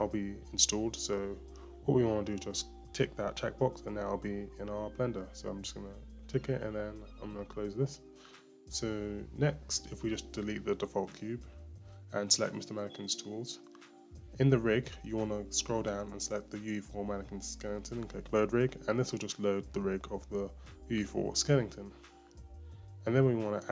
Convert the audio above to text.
I'll be installed. So all we want to do is just tick that checkbox, and now I'll be in our Blender. So I'm just going to tick it, and then I'm going to close this. So next, if we just delete the default cube and select Mr. Mannequin's tools, in the rig you want to scroll down and select the UE4 Mannequin skeleton and click load rig, and this will just load the rig of the UE4 skeleton. And then we want to